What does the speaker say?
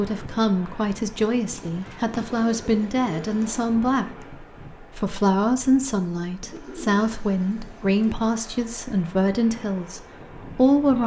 would have come quite as joyously had the flowers been dead and the sun black. For flowers and sunlight, south wind, green pastures and verdant hills, all were